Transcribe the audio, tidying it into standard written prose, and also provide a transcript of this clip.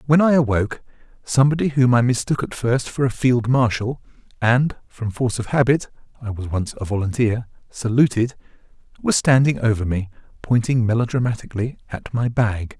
When I awoke, somebody whom I mistook at first for a field marshal, and, from force of habit, I was once a volunteer, saluted, was standing over me, pointing melodramatically at my bag.